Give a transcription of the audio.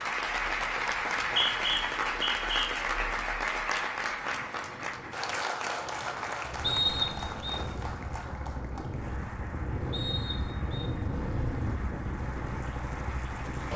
(no speech)